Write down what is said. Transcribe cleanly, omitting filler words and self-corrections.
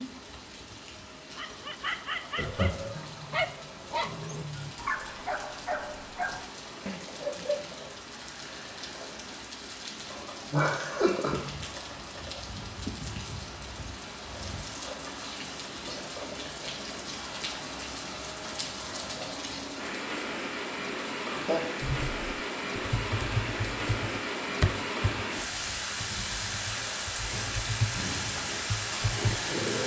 (no speech)